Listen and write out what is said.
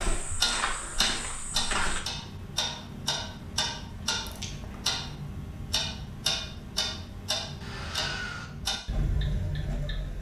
(no speech)